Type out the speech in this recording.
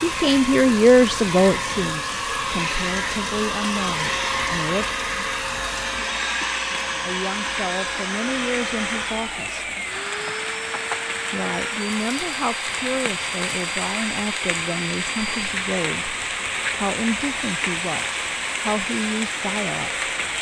He came here years ago, it seems, comparatively unknown, and worked a young fellow for many years in his office. Right, remember how curiously O'Brien acted when we hunted the road, how indifferent he was, how he used dialect,